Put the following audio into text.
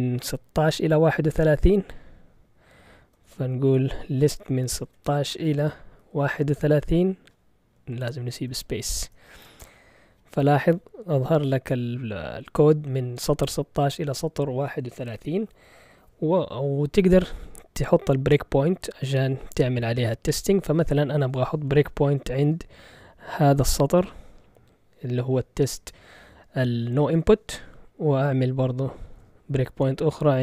من 16 إلى 31، فنقول list من 16 إلى 31 لازم نسيب سبيس. فلاحظ أظهر لك الكود من سطر 16 إلى سطر 31، وتقدر تحط البريك بوينت عشان تعمل عليها التستنج. فمثلا أنا أبغى أحط بريك بوينت عند هذا السطر اللي هو التست النو input، وأعمل برضو بريك بوينت أخرى